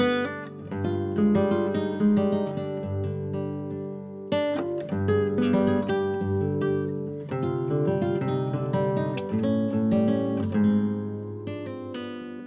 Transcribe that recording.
(no speech)